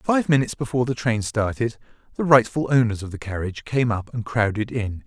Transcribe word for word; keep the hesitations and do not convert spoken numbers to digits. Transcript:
Five minutes before the train started, the rightful owners of the carriage came up and crowded in,